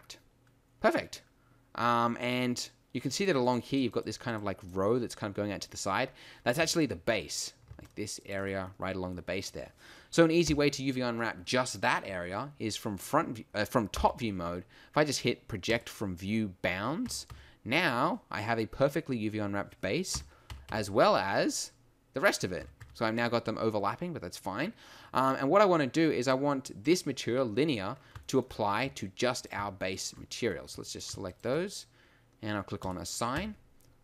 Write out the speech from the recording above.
Perfect. And you can see that along here, you've got this kind of like row that's kind of going out to the side. That's actually the base, like this area right along the base there. So an easy way to UV unwrap just that area is from top view mode. If I just hit project from view bounds, now I have a perfectly UV unwrapped base as well as the rest of it. So I've now got them overlapping, but that's fine. And what I want to do is I want this material, linear, to apply to just our base material. So let's just select those, and I'll click on Assign.